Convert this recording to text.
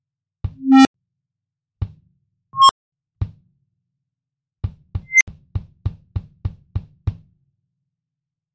(no speech)